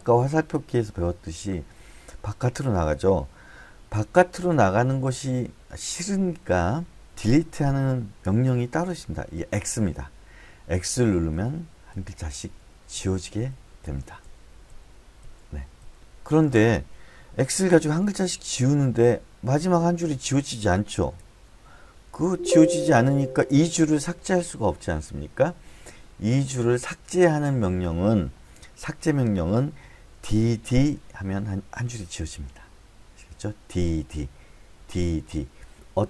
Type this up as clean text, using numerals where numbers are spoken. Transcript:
아까 화살표기에서 배웠듯이 바깥으로 나가죠. 바깥으로 나가는 것이 싫으니까 딜리트 하는 명령이 따로 있습니다. 이게 X입니다. X를 누르면 한 글자씩 지워지게 됩니다. 네. 그런데 X를 가지고 한 글자씩 지우는데 마지막 한 줄이 지워지지 않죠. 그 지워지지 않으니까 이 줄을 삭제할 수가 없지 않습니까? 이 줄을 삭제하는 명령은 삭제 명령은 dd 하면 한 줄이 지워집니다. 아시겠죠? dd.